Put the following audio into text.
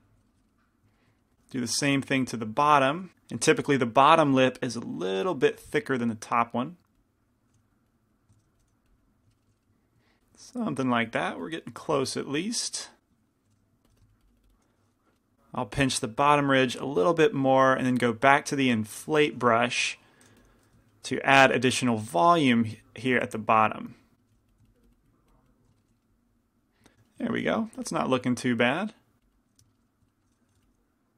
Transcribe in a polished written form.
Do the same thing to the bottom, and typically the bottom lip is a little bit thicker than the top one. Something like that. We're getting close at least. I'll pinch the bottom ridge a little bit more and then go back to the inflate brush to add additional volume here at the bottom. There we go. That's not looking too bad.